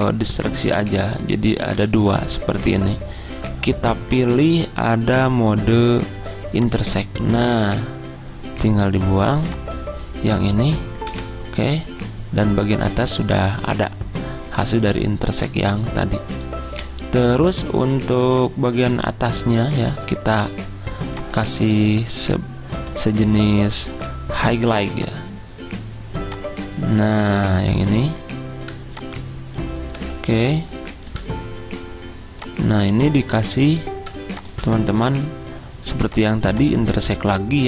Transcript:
distraksi aja. Jadi ada dua seperti ini. Kita pilih ada mode intersect. Nah, tinggal dibuang yang ini. Oke, dan bagian atas sudah ada hasil dari intersect yang tadi. Terus untuk bagian atasnya ya, kita kasih sejenis highlight ya. Nah, yang ini. Oke. Nah, ini dikasih teman-teman seperti yang tadi intersect lagi